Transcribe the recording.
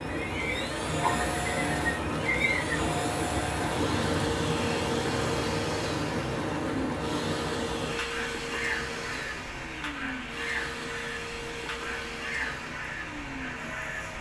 (no speech)